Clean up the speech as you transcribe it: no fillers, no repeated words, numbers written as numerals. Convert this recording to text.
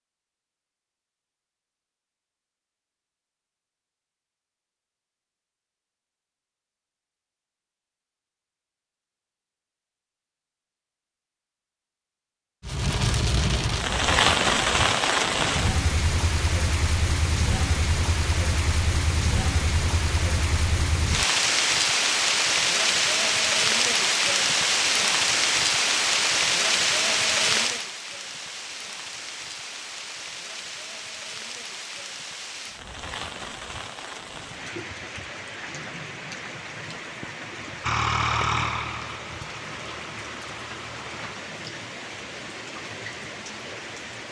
(no speech)